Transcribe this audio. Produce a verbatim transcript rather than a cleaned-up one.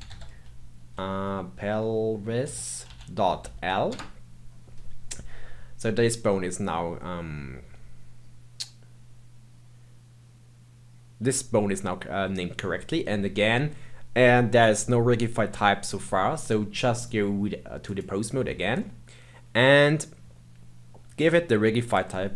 uh, pelvis dot l. So this bone is now um, this bone is now uh, named correctly, and again, and there's no Rigify type so far, so just go with, uh, to the pose mode again and give it the Rigify type